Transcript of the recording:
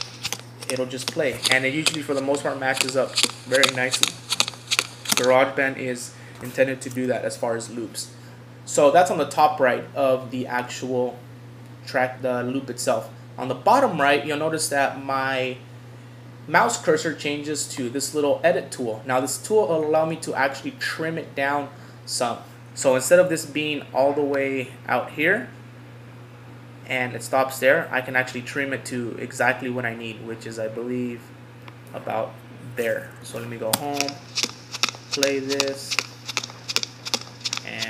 it'll just play, and it usually for the most part matches up very nicely. GarageBand is intended to do that as far as loops. So that's on the top right of the actual track, the loop itself. On the bottom right, you'll notice that my mouse cursor changes to this little edit tool. Now this tool will allow me to actually trim it down some. So instead of this being all the way out here and it stops there, I can actually trim it to exactly what I need, which is, I believe, about there. So let me go home, play this, and